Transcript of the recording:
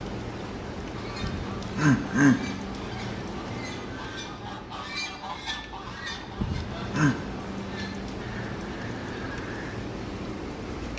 (no speech)